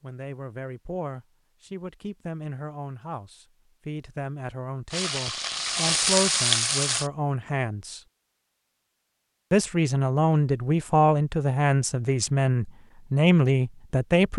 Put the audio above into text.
When they were very poor, she would keep them in her own house, feed them at her own table, and clothe them with her own hands. For this reason alone did we fall into the hands of these men, namely, that they